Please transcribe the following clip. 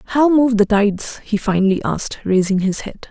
"How move the tides?" he finally asked, raising his head.